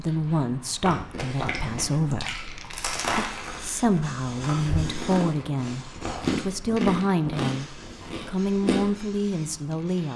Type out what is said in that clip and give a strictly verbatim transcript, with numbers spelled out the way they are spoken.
than once stopped and let it pass over. But somehow, when he went forward again, it was still behind him, coming mournfully and slowly up.